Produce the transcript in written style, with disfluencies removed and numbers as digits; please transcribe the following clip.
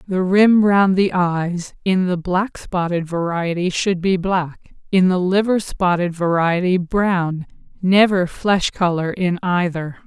The rim round the eyes in the black-spotted variety should be black, in the liver-spotted variety brown, never flesh color in either.